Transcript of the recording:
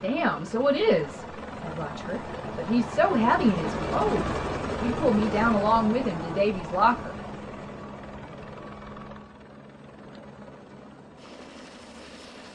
Damn, so it is, said Roger. But he's so heavy in his clothes. He pulled me down along with him to Davy's locker.